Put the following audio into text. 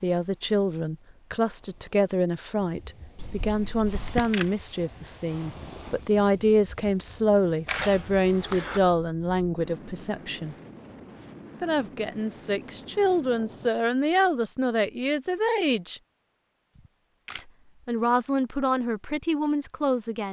The other children, clustered together in affright, began to understand the mystery of the scene, but the ideas came slowly, for their brains were dull and languid of perception. "But I've getten 6 children, sir, and the eldest not 8 years of age." And Rosalind put on her pretty woman's clothes again.